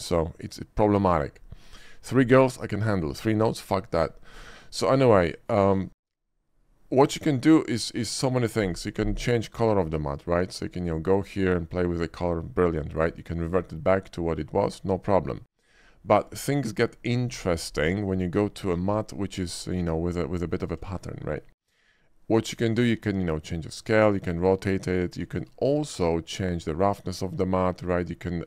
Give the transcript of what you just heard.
So it's problematic. 3 girls I can handle. 3 notes, fuck that. So anyway, what you can do is so many things. You can change color of the mat, right? So you can, you know, go here and play with the color. Brilliant, right? You can revert it back to what it was, no problem. But things get interesting when you go to a mat which is, you know, with a bit of a pattern, right? What you can do, you can, you know, change the scale, you can rotate it, you can also change the roughness of the mat, right? You can